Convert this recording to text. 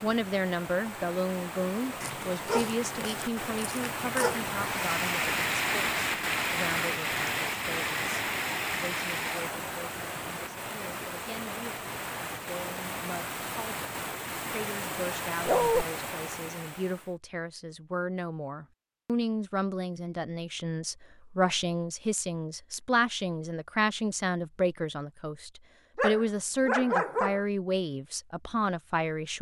One of their number, Galung Gung, was previous to 1822 covered and talked about in the British courts. Around it were Catholic villages. Racing of villages broke up and disappeared, but again reappeared. Golden mud cauldron. Craters burst out in various places, and the beautiful terraces were no more. Moanings, rumblings, and detonations, rushings, hissings, splashings, and the crashing sound of breakers on the coast. But it was the surging of fiery waves upon a fiery shore.